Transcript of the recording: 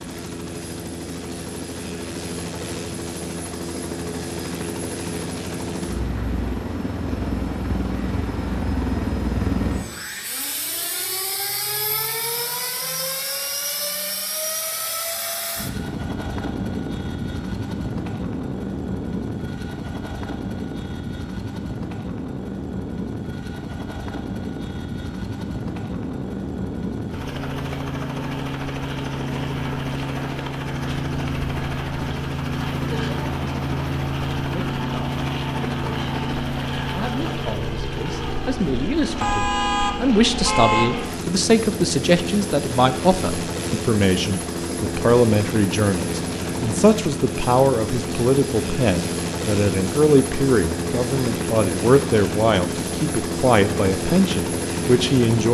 As merely illustrative, and wish to study it for the sake of the suggestions that it might offer. Information for parliamentary journals, and such was the power of his political pen that at an early period government thought it worth their while to keep it quiet by a pension which he enjoyed.